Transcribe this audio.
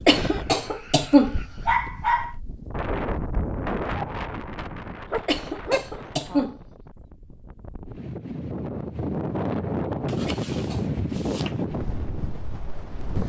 (no speech)